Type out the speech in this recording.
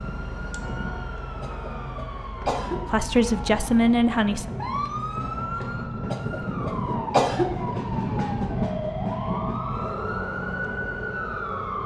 Clusters of jessamine and honeysuckle.